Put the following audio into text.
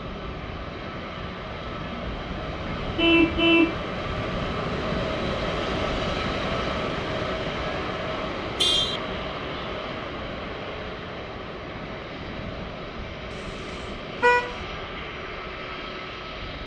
(no speech)